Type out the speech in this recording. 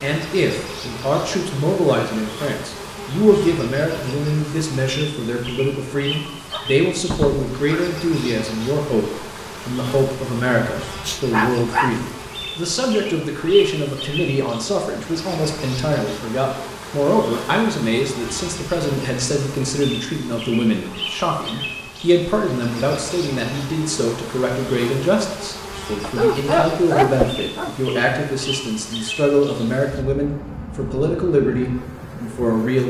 And if our troops mobilizing in France, you will give American women this measure for their political freedom, they will support with greater enthusiasm your hope and the hope of America for world freedom. The subject of the creation of a committee on suffrage was almost entirely forgotten. Moreover, I was amazed that since the President had said he considered the treatment of the women shocking, he had pardoned them without stating that he did so to correct a grave injustice. For the incalculable benefit of your active assistance in the struggle of American women for political liberty and for a real